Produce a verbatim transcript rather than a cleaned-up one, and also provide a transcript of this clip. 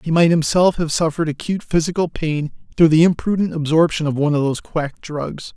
He might himself have suffered acute physical pain through the imprudent absorption of one of those quack drugs.